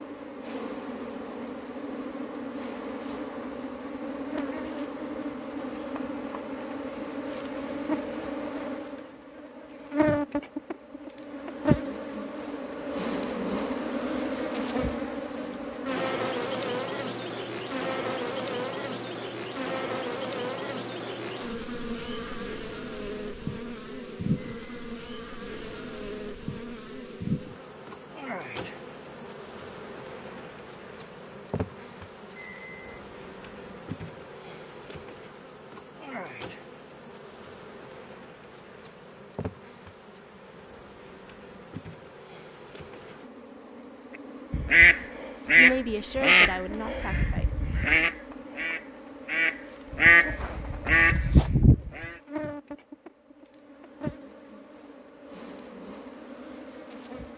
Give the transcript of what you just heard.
You may be assured that I would not sacrifice.